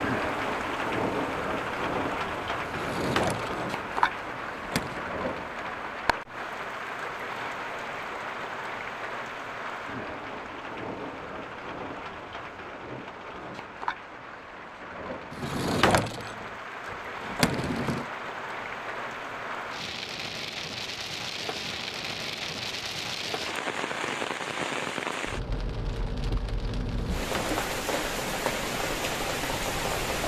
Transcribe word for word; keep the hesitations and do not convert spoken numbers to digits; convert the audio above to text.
(no speech)